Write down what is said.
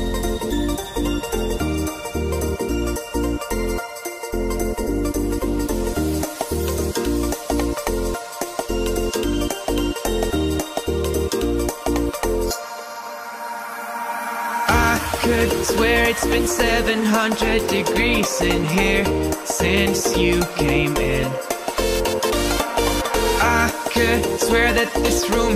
Could swear it's been 700 degrees in here since you came in. I could swear that this room